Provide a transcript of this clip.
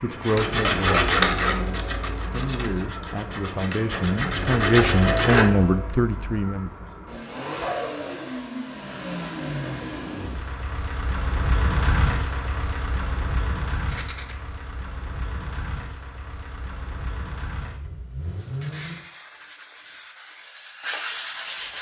its growth has been. 10 years after the foundation, the congregation only numbered 33 members.